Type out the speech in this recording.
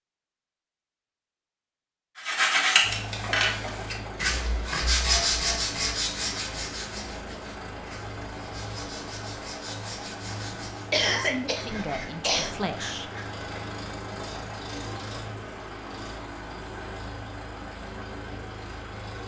Finger into the flesh.